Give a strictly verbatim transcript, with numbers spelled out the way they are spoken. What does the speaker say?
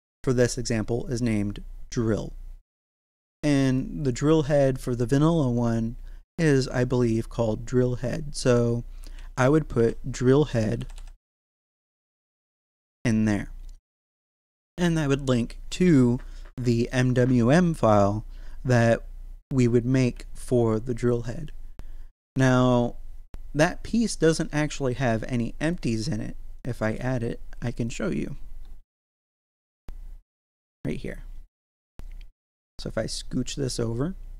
for this example is named drill. And the drill head for the vanilla one is, I believe, called drill head. So I would put drill head in there. And that would link to the M W M file that we would make for the drill head. Now, that piece doesn't actually have any empties in it. If I add it, I can show you. Right here. So if I scooch this over,